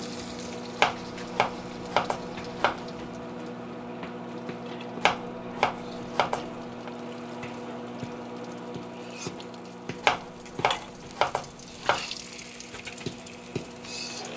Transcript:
(no speech)